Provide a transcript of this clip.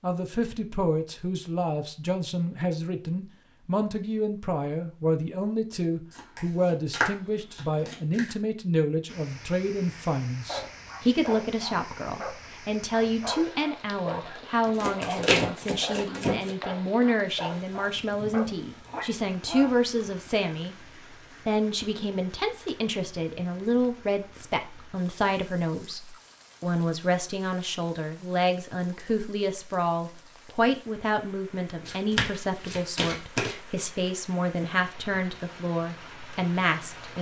Of the 50 poets whose lives Johnson has written, Montague and Prior were the only two who were distinguished by an intimate knowledge of trade and finance. He could look at a shopgirl and tell you to an hour how long it had been since she had eaten anything more nourishing than marshmallows and tea. She sang 2 verses of Sammy, then she became intensely interested in a little red speck on the side of her nose. One was resting on a shoulder, legs uncouthly asprawl, quite without movement of any perceptible sort, his face more than half turned to the floor, and masked